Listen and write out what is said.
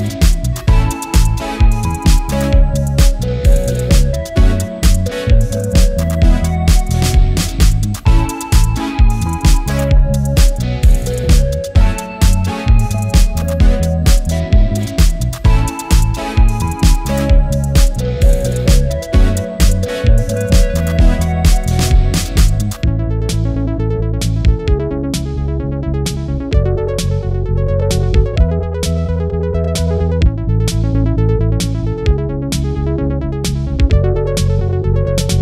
(no speech)